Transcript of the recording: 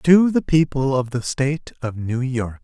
To the people of the state of New York.